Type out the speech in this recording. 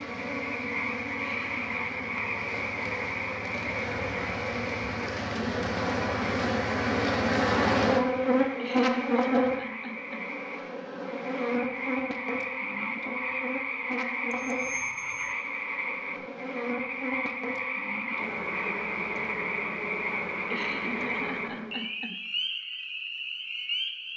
(no speech)